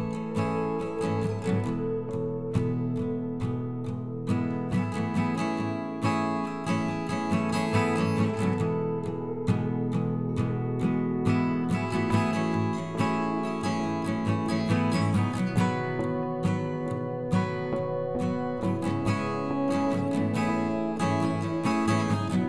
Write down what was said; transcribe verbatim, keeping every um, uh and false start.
(no speech)